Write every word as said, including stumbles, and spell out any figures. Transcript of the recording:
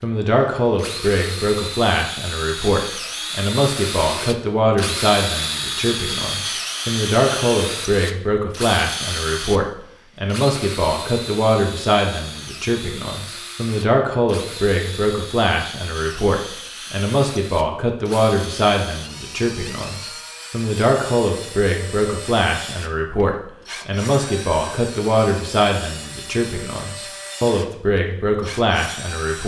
From the dark hull of Greg broke a flash and a report, and a musket ball cut the water beside them with a chirping noise. From the dark hull of Greg broke a flash and a report, and a musket ball cut the water beside them with a chirping noise. From the dark hull of Greg broke a flash and a report, and a musket ball cut the water beside them with a chirping noise. From the dark hull of Greg broke a flash and a report, and a musket ball cut the water beside them with a chirping noise. Hull of the brig broke a flash and a report.